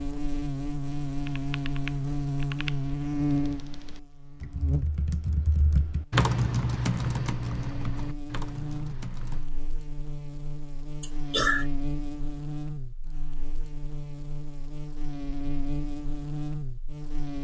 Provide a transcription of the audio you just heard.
(no speech)